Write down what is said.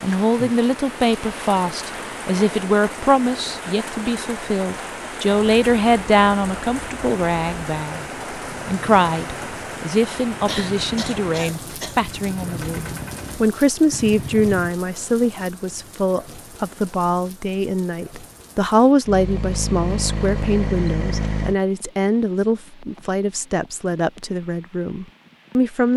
and holding the little paper fast, as if it were a promise yet to be fulfilled, Jo laid her head down on a comfortable rag bag and cried, as if in opposition to the rain pattering on the wood. When Christmas Eve drew nigh, my silly head was full of the ball day and night. The hall was lighted by small, square-paned windows, and at its end a little flight of steps led up to the red room. From